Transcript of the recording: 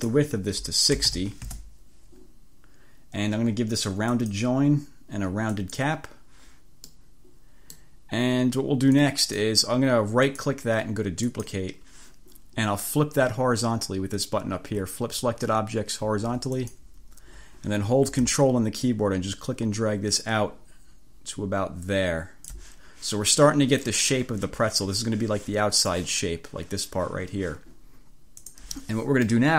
the width of this to 60. And I'm going to give this a rounded join and a rounded cap. And what we'll do next is I'm going to right click that and go to duplicate. And I'll flip that horizontally with this button up here. Flip selected objects horizontally. And then hold Control on the keyboard and just click and drag this out to about there. So we're starting to get the shape of the pretzel. This is going to be like the outside shape, like this part right here. And what we're going to do now